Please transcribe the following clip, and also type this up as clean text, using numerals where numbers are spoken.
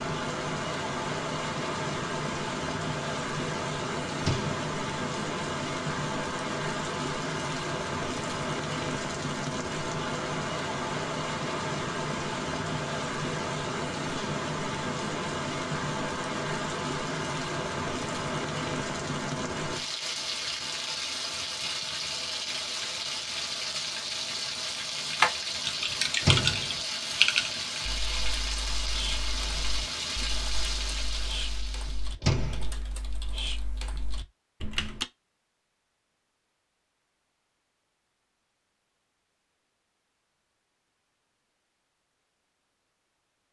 (no speech)